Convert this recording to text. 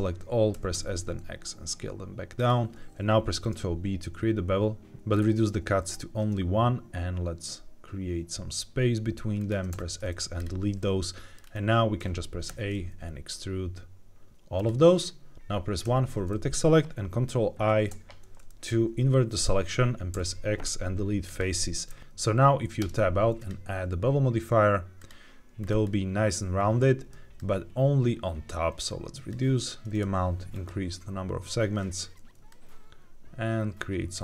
select all, press S then X and scale them back down. And now press Ctrl B to create a bevel, but reduce the cuts to only one, and let's create some space between them. Press X and delete those. And now we can just press A and extrude all of those. Now press 1 for vertex select and Ctrl I to invert the selection, and press X and delete faces. So now if you tab out and add the bevel modifier, they'll be nice and rounded, but only on top. So let's reduce the amount, increase the number of segments, and create